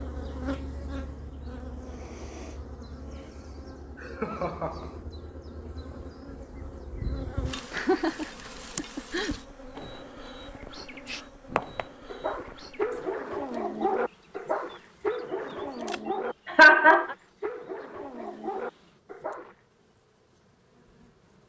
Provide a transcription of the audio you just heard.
(no speech)